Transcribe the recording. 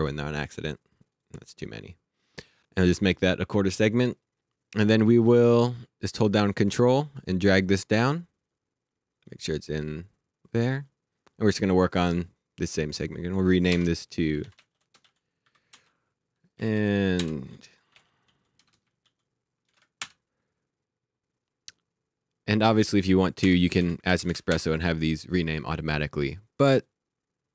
when they're on accident. That's too many. And I'll just make that a quarter segment. And then we will just hold down Control and drag this down. Make sure it's in there. And we're just going to work on this same segment. And we'll rename this to... And obviously, if you want to, you can add some espresso and have these rename automatically. But